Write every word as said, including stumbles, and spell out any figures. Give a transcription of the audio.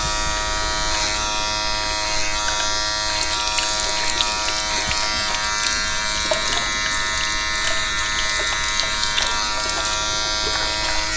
(no speech)